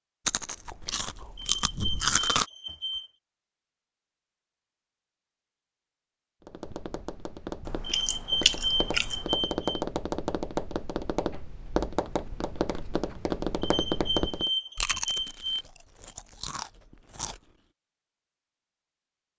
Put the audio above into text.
(no speech)